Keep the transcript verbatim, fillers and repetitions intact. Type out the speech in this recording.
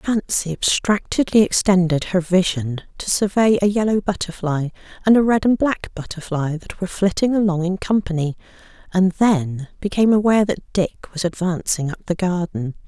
Fancy abstractedly extended her vision to survey a yellow butterfly and a red and black butterfly that were flitting along in company, and then became aware that Dick was advancing up the garden.